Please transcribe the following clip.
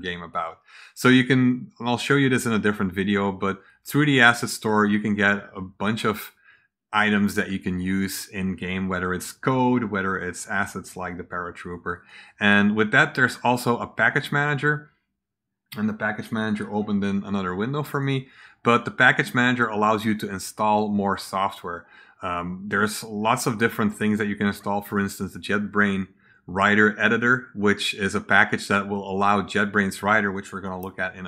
game about. So you can, I'll show you this in a different video, but through the asset store, you can get a bunch of items that you can use in game, whether it's code, whether it's assets like the Paratrooper. And with that, there's also a package manager. And the package manager opened in another window for me. But the package manager allows you to install more software. There's lots of different things that you can install. For instance, the JetBrains Rider Editor, which is a package that will allow JetBrains Rider, which we're going to look at in